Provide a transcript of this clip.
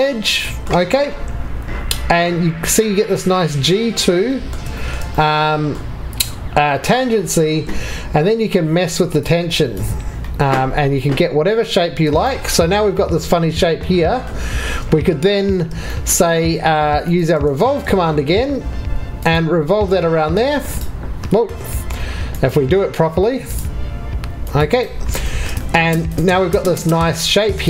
edge, okay, and you see you get this nice G2 tangency, and then you can mess with the tension and you can get whatever shape you like. So now we've got this funny shape here. We could then say use our revolve command again and revolve that around there. Well, if we do it properly, okay, and now we've got this nice shape here.